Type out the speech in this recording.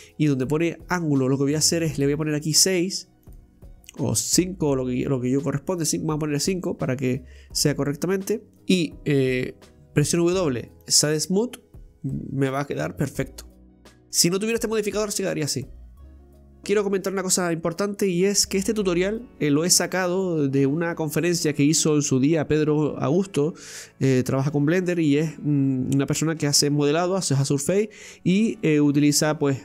Y donde pone ángulo, lo que voy a hacer es, le voy a poner aquí 6 o 5, lo que yo corresponde. Vamos a poner 5 para que sea correctamente. Y presiono W, Shade Smooth, me va a quedar perfecto. Si no tuviera este modificador se quedaría así. Quiero comentar una cosa importante, y es que este tutorial lo he sacado de una conferencia que hizo en su día Pedro Augusto. Trabaja con Blender y es una persona que hace modelado, hace surface y utiliza pues